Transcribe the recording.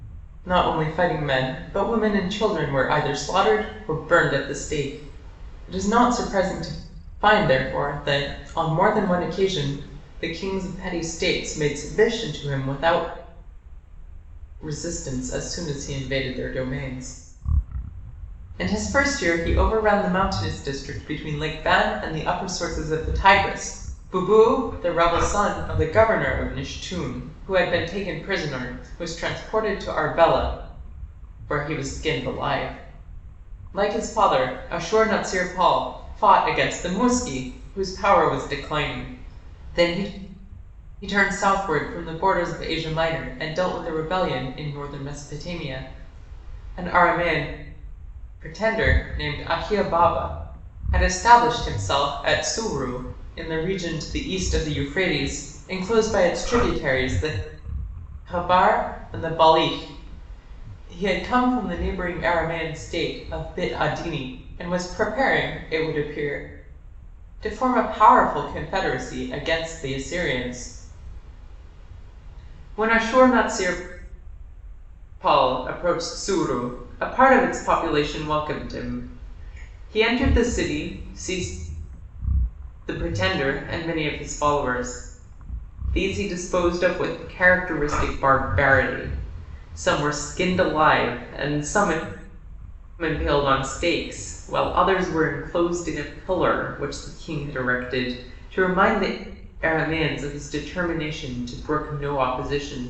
Not only fighting men, but women and children were either slaughtered or burned at the stake. It is not surprising to find, therefore, that, on more than one occasion, the kings of petty states made submission to him without resistance as soon as he invaded their domains. In his first year, he overran the mountainous district between Lake Van and the upper sources of the Tigris. Bubu, the rebel son of the governor of Nishtun, who had been taken prisoner, was transported to Arbela, where he was skinned alive. Like his father, Ashur-natsir-pal fought against the Muski, whose power was declining. Then he turned southward from the borders of Asia Minor and dealt with a rebellion in northern Mesopotamia. An Aramean pretender named Ahia Baba had established himself at Suru in the region to the east of the Euphrates, enclosed by its tributaries, the Khabar and the Balikh. He had come from the neighboring Aramean state of Bit Adini and was preparing, it would appear, to form a powerful confederacy against the Assyrians. When Ashur-natsir-pal approached Suru, a part of its population welcomed him. He entered the city, seized the pretender and many of his followers. These he disposed of with characteristic barbarity. Some were skinned alive, and some impaled on stakes, while others were enclosed in a pillar which the king had erected to remind the Arameans of his determination to brook no opposition